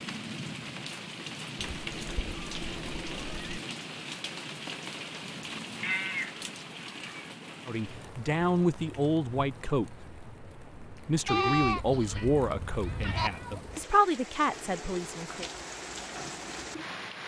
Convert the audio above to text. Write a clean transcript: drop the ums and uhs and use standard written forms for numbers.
Down with the old white coat. Mr. Greeley always wore a coat and hat. It's probably the cat, said Policeman Creek.